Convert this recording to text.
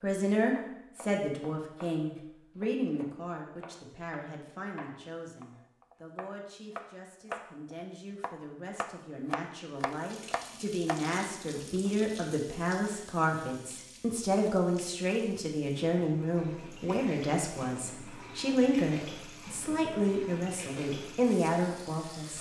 "Prisoner," said the Dwarf King, reading the card which the parrot had finally chosen, "the Lord Chief Justice condemns you for the rest of your natural life to be master beater of the palace carpets." Instead of going straight into the adjourning room where her desk was, she lingered, slightly irresolute, in the outer office.